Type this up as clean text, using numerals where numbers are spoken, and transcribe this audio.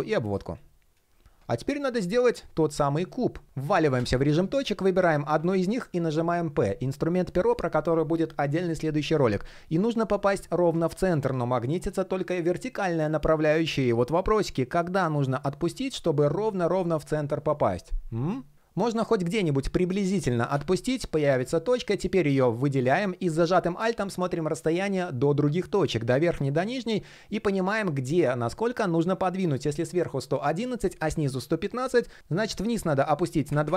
и обводку. А теперь надо сделать тот самый куб. Вваливаемся в режим точек, выбираем одну из них и нажимаем P. Инструмент перо, про который будет отдельный следующий ролик. И нужно попасть ровно в центр, но магнитится только вертикальная направляющая. И вот вопросики, когда нужно отпустить, чтобы ровно в центр попасть? Можно хоть где-нибудь приблизительно отпустить, появится точка, теперь ее выделяем и с зажатым альтом смотрим расстояние до других точек, до верхней, до нижней, и понимаем, где, насколько нужно подвинуть. Если сверху 111, а снизу 115, значит вниз надо опустить на 2